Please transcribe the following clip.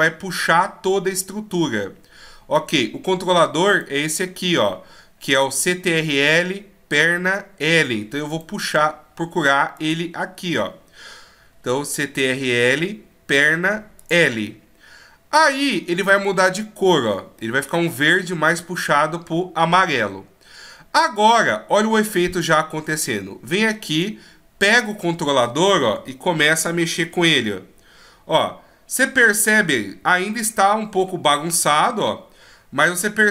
vai puxar toda a estrutura. Ok, o controlador é esse aqui, ó, que é o CTRL perna L. Então eu vou procurar ele aqui, ó. Então CTRL perna L. Aí ele vai mudar de cor, ó. Ele vai ficar um verde mais puxado para o amarelo. Agora, olha o efeito já acontecendo. Vem aqui, pega o controlador, ó, e começa a mexer com ele, ó. Você percebe, ainda está um pouco bagunçado, ó, mas você percebe